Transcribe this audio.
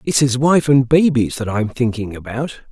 It's his wife and babies that I'm thinking about.